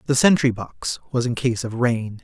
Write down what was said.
The sentry box was in case of rain.